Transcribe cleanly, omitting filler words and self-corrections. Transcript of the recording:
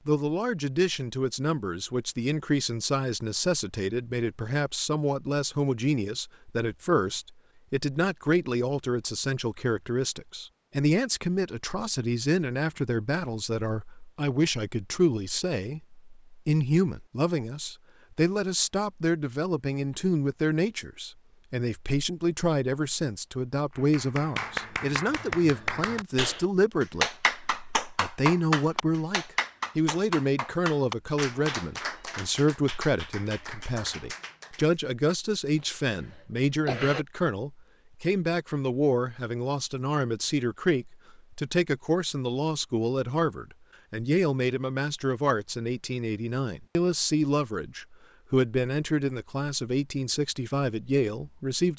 Though the large addition to its numbers which the increase in size necessitated made it perhaps somewhat less homogeneous than at first, it did not greatly alter its essential characteristics. And the ants commit atrocities in and after their battles that are, I wish I could truly say, inhuman. Loving us, they let us stop their developing in tune with their natures, and they've patiently tried ever since to adopt ways of ours. It is not that we have planned this deliberately, but they know what we're like. He was later made colonel of a colored regiment and served with credit in that capacity. Judge Augustus H. Fenn, major and brevet colonel, came back from the war, having lost an arm at Cedar Creek, to take a course in the law school at Harvard, and Yale made him a Master of Arts in 1889. Silas C. Loveridge, who had been entered in the class of 1865 at Yale, received